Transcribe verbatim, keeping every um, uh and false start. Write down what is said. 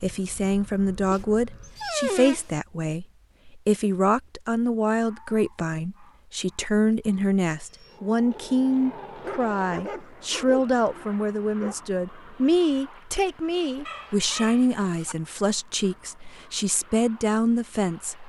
If he sang from the dogwood, she faced that way. If he rocked on the wild grapevine, she turned in her nest. One keen cry shrilled out from where the women stood. Me! Take me! With shining eyes and flushed cheeks, she sped down the fence